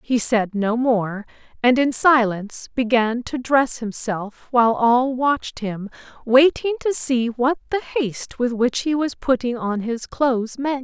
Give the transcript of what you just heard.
He said no more, and in silence began to dress himself, while all watched him, waiting to see what the haste with which he was putting on his clothes meant.